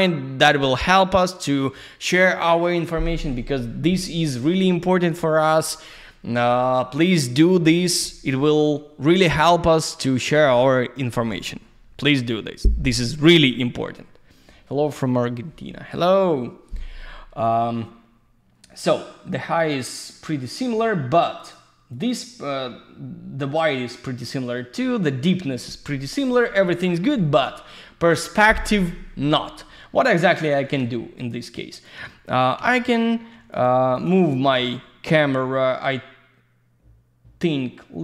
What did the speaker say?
that will help us to share our information, because this is really important for us. Please do this. It will really help us to share our information. Please do this. This is really important. Hello from Argentina. Hello. So the high is pretty similar, but this the wide is pretty similar too. The deepness is pretty similar. Everything's good, but perspective not. What exactly I can do in this case? I can move my camera, I think,